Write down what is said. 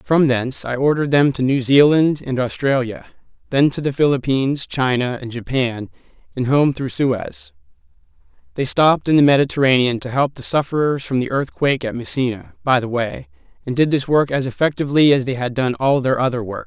From thence I ordered them to New Zealand and Australia, then to the Philippines, China, and Japan, and home through Suez. They stopped in the Mediterranean to help the sufferers from the earthquake at Messina, by the way, and did this work as effectively as they had done all their other work.